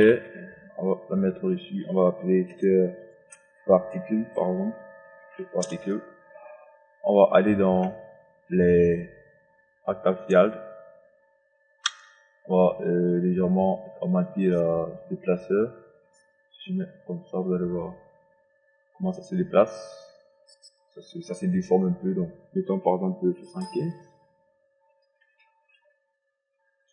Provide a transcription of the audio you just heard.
On va la mettre ici, on va appeler particules, pardon, particules. On va aller dans les Octafield. On va légèrement augmenter le déplaceur. Si je mets comme ça, vous allez voir comment ça se déplace. Ça se déforme un peu, donc mettons par exemple 75.